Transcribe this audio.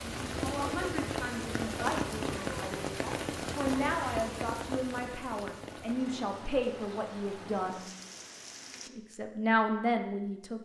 Oh, 100 times you can fight me, for now I have got you in my power, and you shall pay for what you have done. Except now and then when you took